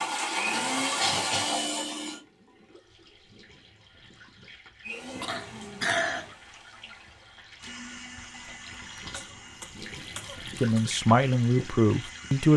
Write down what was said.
And then Smiling will prove into